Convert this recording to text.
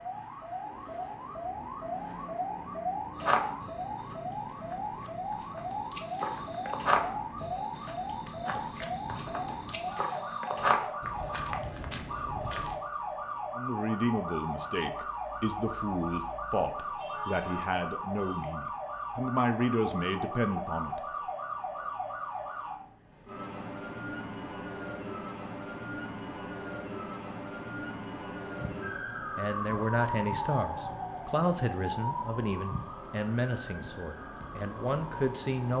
Unredeemable mistake is the fool's thought that he had no meaning, and my readers may depend upon it. And there were not any stars. Clouds had risen of an even and menacing sort, and one could see no